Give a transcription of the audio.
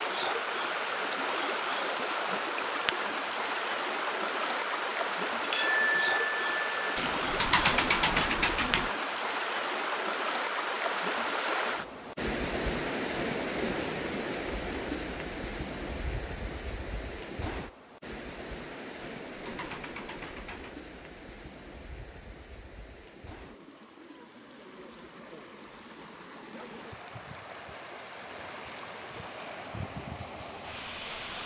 (no speech)